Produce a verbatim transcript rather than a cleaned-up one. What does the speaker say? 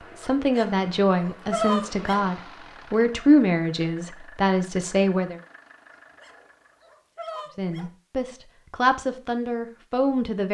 something of that joy ascends to God, where true marriage is, that is to say, where there in. Collapse of thunder, foam to the